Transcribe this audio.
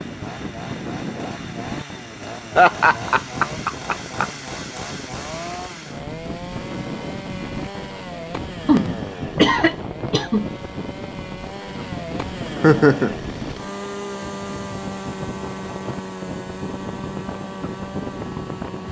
(no speech)